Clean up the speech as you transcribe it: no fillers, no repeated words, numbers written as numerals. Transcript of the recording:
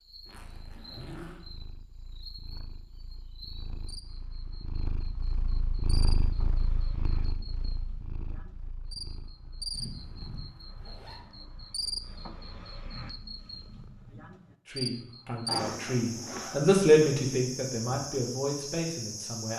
Tree, trunk of a tree. And this led me to think that there might be a void space in it somewhere